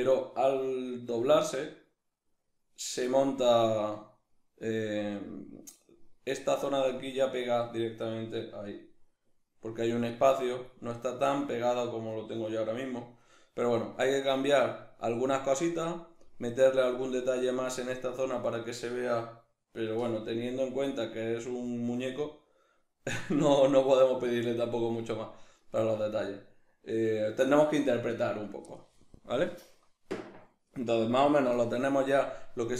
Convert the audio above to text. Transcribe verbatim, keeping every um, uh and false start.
pero al doblarse se monta eh, esta zona de aquí, ya pega directamente ahí, porque hay un espacio, no está tan pegado como lo tengo yo ahora mismo, pero bueno, hay que cambiar algunas cositas, meterle algún detalle más en esta zona para que se vea, pero bueno, teniendo en cuenta que es un muñeco, no, no podemos pedirle tampoco mucho más para los detalles. Eh, tendremos que interpretar un poco, ¿vale? Entonces más o menos lo tenemos ya, lo que